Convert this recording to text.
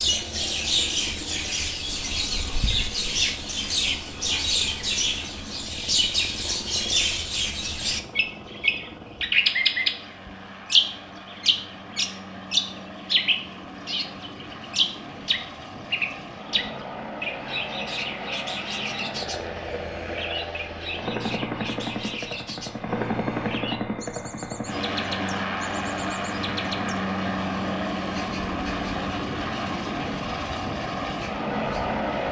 (no speech)